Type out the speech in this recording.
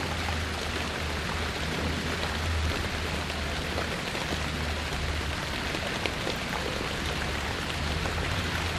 (no speech)